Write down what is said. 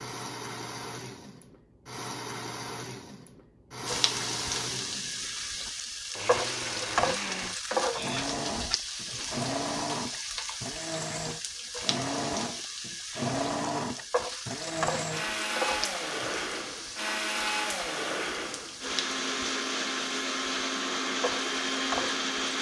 (no speech)